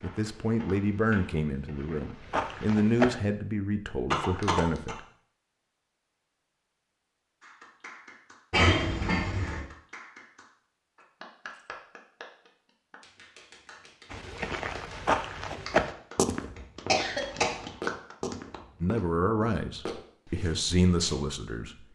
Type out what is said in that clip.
At this point, Lady Byrne came into the room, and the news had to be retold for her benefit. Never arrives. He has seen the solicitors.